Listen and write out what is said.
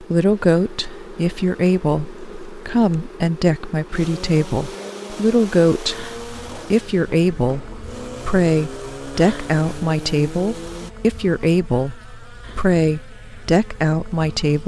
Little goat, if you're able, come and deck my pretty table. Little goat, if you're able, pray, deck out my table. If you're able, pray, deck out my table.